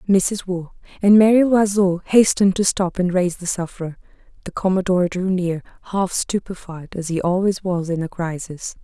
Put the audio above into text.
Mrs. Wu and Mary Loiseau hastened to stop and raise the sufferer. The Commodore drew near, half stupefied, as he always was in a crisis.